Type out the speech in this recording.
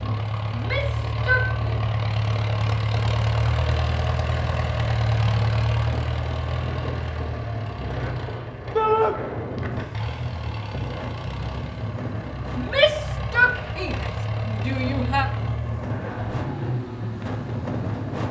Mr. Philip! Mr. Penis, do you have...